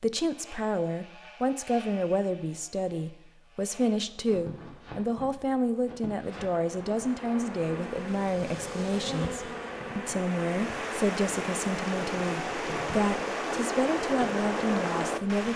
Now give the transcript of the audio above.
The chintz parlor, once Governor Weatherby's study, was finished too, and the whole family looked in at the doors a dozen times a day with admiring exclamations. "Somewhere," said Jessica sentimentally, "that 'tis better to have loved and lost than never